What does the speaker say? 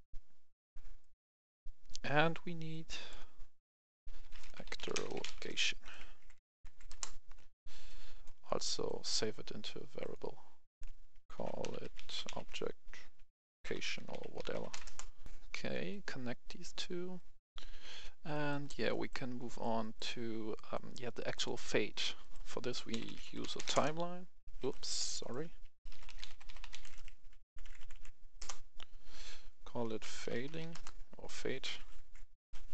And we need actor location. Also save it into a variable. Call it object location or whatever. Okay, connect these two. And yeah, we can move on to the actual fate. For this we use a timeline. Oops, sorry. Call it fading or fate.